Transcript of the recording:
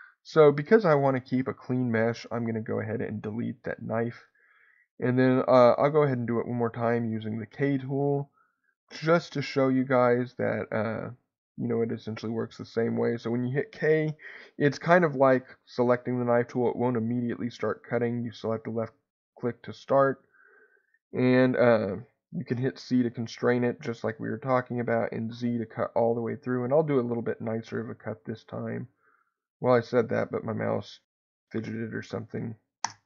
So because I want to keep a clean mesh, I'm going to go ahead and delete that knife. And then I'll go ahead and do it one more time using the K tool, just to show you guys that you know, it essentially works the same way. So when you hit K, it's kind of like selecting the knife tool. It won't immediately start cutting. You select the left click to start, and you can hit C to constrain it, just like we were talking about, and Z to cut all the way through. And I'll do a little bit nicer of a cut this time. Well, I said that, but my mouse fidgeted or something.